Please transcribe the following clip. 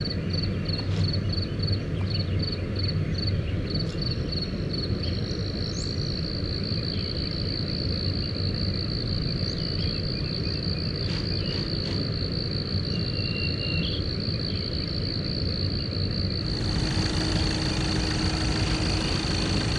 (no speech)